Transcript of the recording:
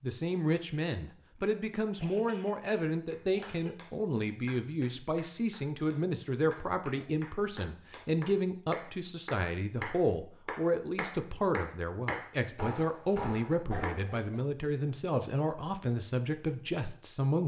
the same rich men, but it becomes more and more evident that they can only be of use by ceasing to administer their property in person and giving up to society the whole, or at least a part of their wealth. Exploits are openly reprobated by the military themselves and are often the subject of jests among